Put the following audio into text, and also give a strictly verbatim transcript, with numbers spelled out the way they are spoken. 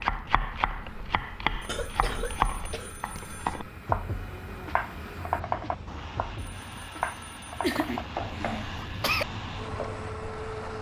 (no speech)